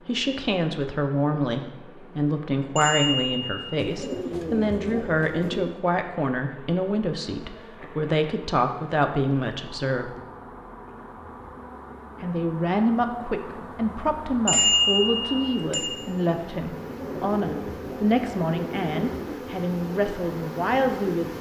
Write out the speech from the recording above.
He shook hands with her warmly and looked inquiringly in her face, and then drew her into a quiet corner in a window seat where they could talk without being much observed. And they ran him up quick and propped him up over to leeward and left him. Honor, the next morning, Anne, having wrestled wildly with